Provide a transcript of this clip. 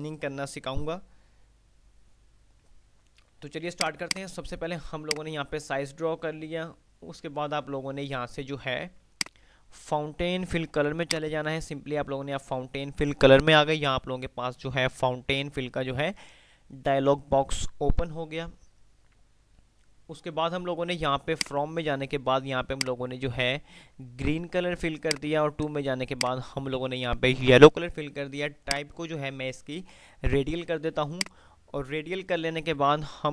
करना सिखाऊंगा। तो चलिए स्टार्ट करते हैं। सबसे पहले हम लोगों ने यहाँ पे साइज ड्रॉ कर लिया, उसके बाद आप लोगों ने यहाँ से जो है फाउंटेन फिल कलर में चले जाना है। सिंपली आप लोगों ने फाउंटेन फिल कलर में आ गए। यहाँ आप लोगों के पास जो है फाउंटेन फिल का जो है डायलॉग बॉक्स ओपन हो गया। उसके बाद हम लोगों ने यहाँ पे फ्रॉम में जाने के बाद यहाँ पे हम लोगों ने जो है ग्रीन कलर फिल कर दिया, और टू में जाने के बाद हम लोगों ने यहाँ पे येलो कलर फिल कर दिया। टाइप को जो है मैं इसकी रेडियल कर देता हूँ, और रेडियल कर लेने के बाद हम